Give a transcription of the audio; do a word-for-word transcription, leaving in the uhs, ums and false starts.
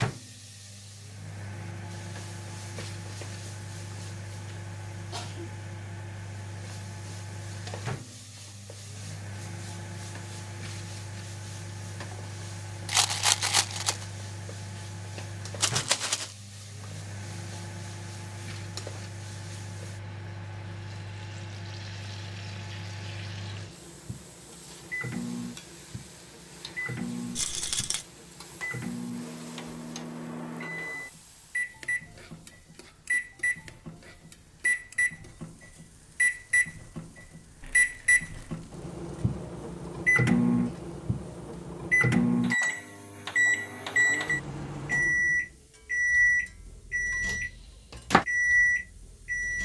(no speech)